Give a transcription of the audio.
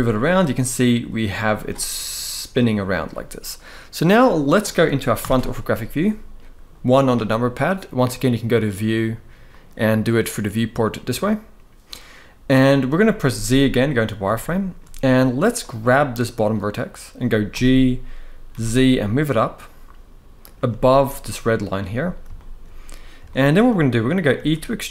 Move it around, you can see we have it spinning around like this. So now let's go into our front orthographic view, one on the number pad. Once again, you can go to view and do it through the viewport this way. And we're going to press Z again, go into wireframe, and let's grab this bottom vertex and go G, Z, and move it up above this red line here. And then what we're going to do, we're going to go E to extrude.